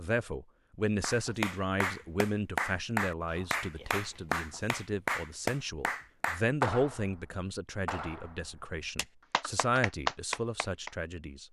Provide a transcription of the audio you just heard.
Therefore, when necessity drives women to fashion their lives to the taste of the insensitive or the sensual, then the whole thing becomes a tragedy of desecration. Society is full of such tragedies.